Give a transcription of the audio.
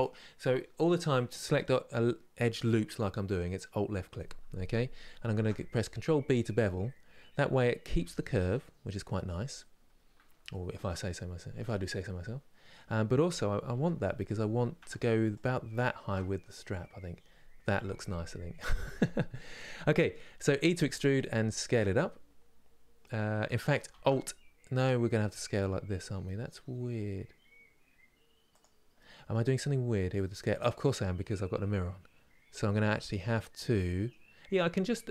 So all the time to select edge loops like I'm doing, it's Alt left click, okay? And I'm going to press Control B to bevel. That way it keeps the curve, which is quite nice. Or if I say so myself, if I do say so myself. But also I want that because I want to go about that high with the strap, I think. That looks nice, I think. Okay, so E to extrude and scale it up. In fact, Alt, no, we're going to have to scale like this, aren't we? That's weird. Am I doing something weird here with the scale? Of course I am, because I've got a mirror on. So I'm going to actually have to... Yeah, I can just